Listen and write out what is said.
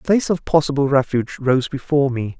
place of possible refuge rose before me,